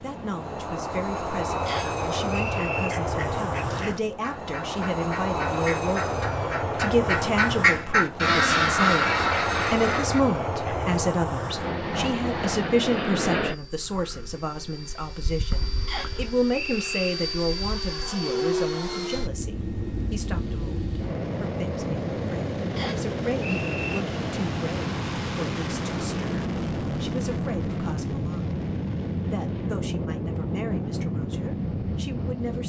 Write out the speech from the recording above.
That knowledge was very present to her when she went to her cousin's hotel the day after she had invited Lord Lovat, to give a tangible proof of his sincerity; and at this moment, as at others, she had a sufficient perception of the sources of Osmond's opposition. "It will make him say that your want of zeal is owing to jealousy." He stopped a moment. Her face made him afraid. He was afraid he would be looking too grave, or at least too stern. She was afraid of causing alarm. That, though she might never marry Mr. Rozier, she would never